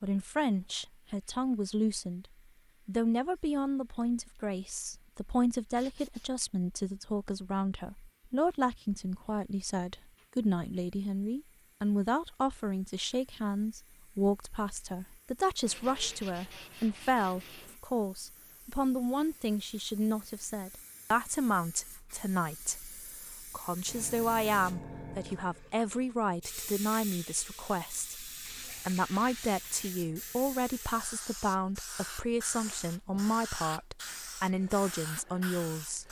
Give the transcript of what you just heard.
But in French, her tongue was loosened, though never beyond the point of grace, the point of delicate adjustment to the talkers around her. Lord Lackington quietly said, "Good night, Lady Henry," and without offering to shake hands, walked past her. The Duchess rushed to her, and fell, of course, upon the one thing she should not have said. "That amount tonight. Conscious though I am that you have every right to deny me this request, and that my debt to you already passes the bound of pre-assumption on my part and indulgence on yours.